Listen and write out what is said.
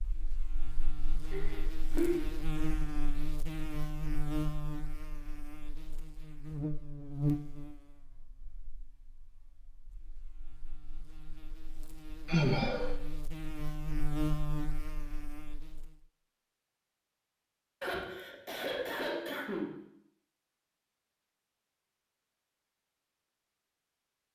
(no speech)